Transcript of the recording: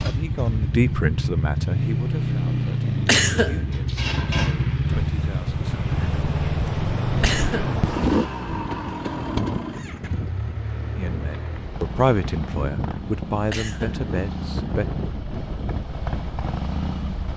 Had he gone deeper into the matter, he would have found that in the Union, say 20,000 men, a private employer would buy them better beds,